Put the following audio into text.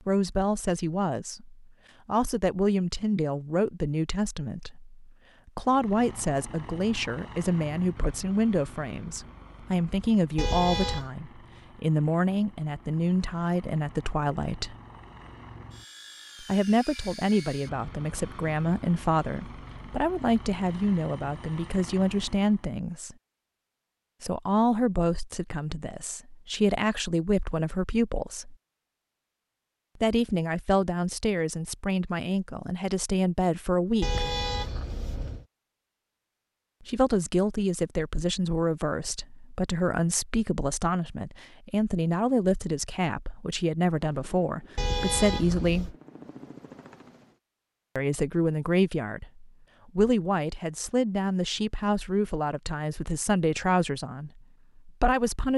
Rosebell says he was. Also that William Tyndale wrote the New Testament. Claude White says a glacier is a man who puts in window frames. I am thinking of you all the time, in the morning and at the noontide and at the twilight. I have never told anybody about them except Grandma and Father, but I would like to have you know about them because you understand things. So all her boasts had come to this. She had actually whipped one of her pupils. That evening I fell downstairs and sprained my ankle and had to stay in bed for a week. She felt as guilty as if their positions were reversed, but to her unspeakable astonishment, Anthony not only lifted his cap, which he had never done before, but said easily, "Berries that grew in the graveyard." Willie White had slid down the sheep house roof a lot of times with his Sunday trousers on. But I was punished